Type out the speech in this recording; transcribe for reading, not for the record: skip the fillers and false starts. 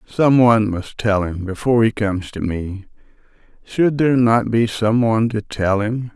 Someone must tell him before he comes to me. Should there not be someone to tell him?